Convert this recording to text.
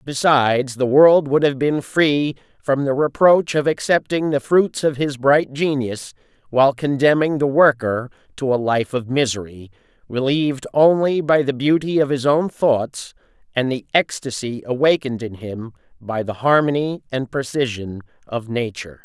Besides, the world would have been free from the reproach of accepting the fruits of his bright genius while condemning the worker to a life of misery, relieved only by the beauty of his own thoughts and the ecstasy awakened in him by the harmony and precision of nature.